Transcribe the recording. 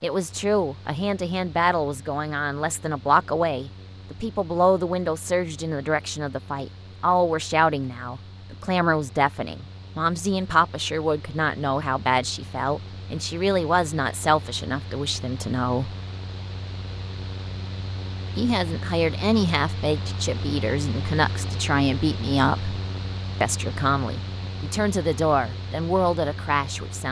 It was true. A hand-to-hand battle was going on less than a block away. The people below the window surged in the direction of the fight. All were shouting now. The clamor was deafening. Momsy and Papa Sherwood could not know how bad she felt, and she really was not selfish enough to wish them to know. He hasn't hired any half-baked chip eaters and Canucks to try and beat me up. Gestured calmly. He turned to the door, then whirled at a crash which sounded